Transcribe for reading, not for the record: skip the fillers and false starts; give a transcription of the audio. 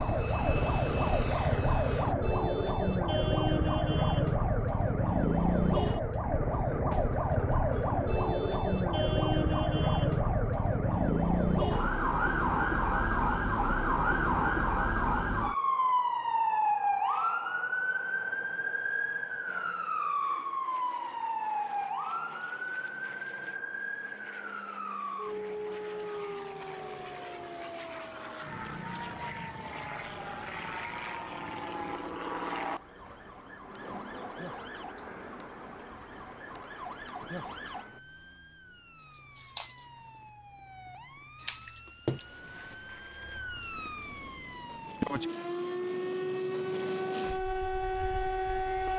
Much.